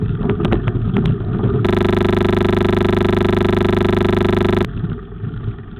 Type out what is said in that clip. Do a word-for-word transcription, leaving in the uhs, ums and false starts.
(no speech)